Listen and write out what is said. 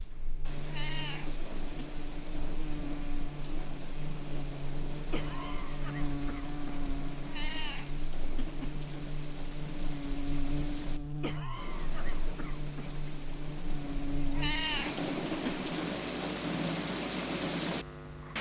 (no speech)